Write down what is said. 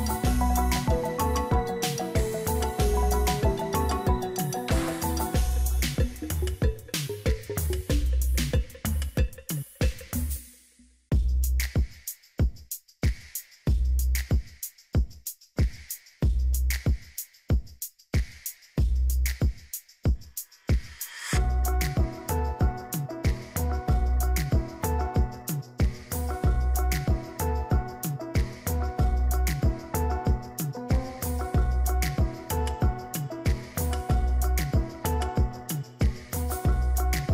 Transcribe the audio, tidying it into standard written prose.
(no speech)